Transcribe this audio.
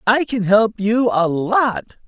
I can help you a lot.